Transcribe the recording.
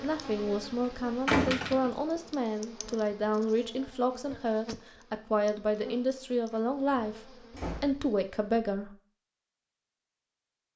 Laughing was more common than for an honest man to lie down rich in flocks and herds, acquired by the industry of a long life, and to wake a beggar.